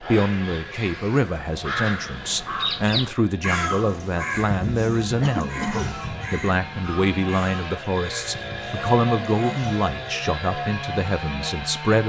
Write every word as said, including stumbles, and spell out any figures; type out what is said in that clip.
beyond the cape a river has its entrance, and through the jungle of that land there is a narrow path. The black and wavy line of the forests, a column of golden light shot up into the heavens and spread